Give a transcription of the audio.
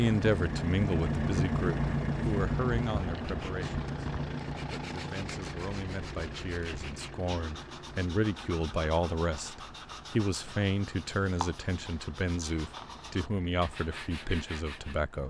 He endeavored to mingle with the busy group, who were hurrying on their preparations. His advances were only met by jeers and scorn, and ridiculed by all the rest. He was fain to turn his attention to Ben Zoof, to whom he offered a few pinches of tobacco.